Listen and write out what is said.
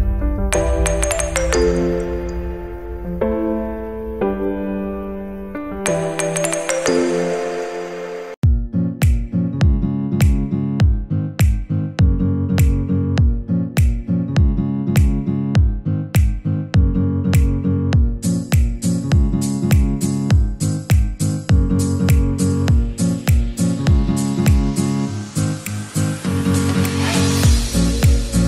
(no speech)